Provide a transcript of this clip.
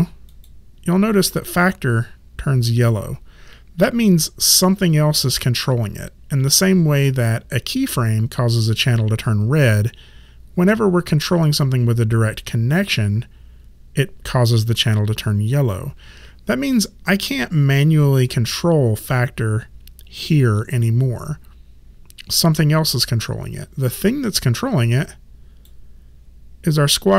you'll notice that factor turns yellow. That means something else is controlling it, in the same way that a keyframe causes a channel to turn red. Whenever we're controlling something with a direct connection, it causes the channel to turn yellow. That means I can't manually control factor here anymore. Something else is controlling it. The thing that's controlling it is our squash